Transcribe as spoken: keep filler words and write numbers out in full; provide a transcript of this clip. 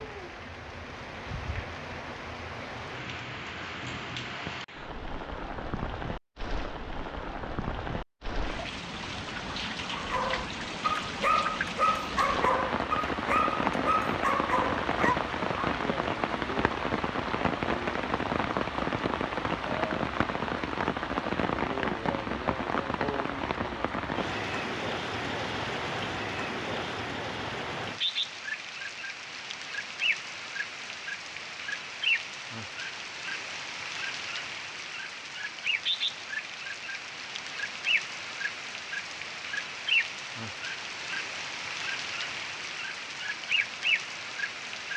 Hmm.